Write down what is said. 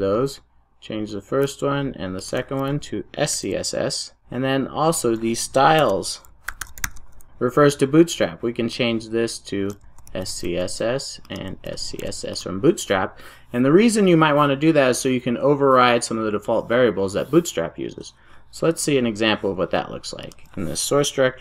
those. Change the first one and the second one to SCSS. And then also the styles refers to Bootstrap. We can change this to SCSS and SCSS from Bootstrap. And the reason you might want to do that is so you can override some of the default variables that Bootstrap uses. So let's see an example of what that looks like. In the source directory,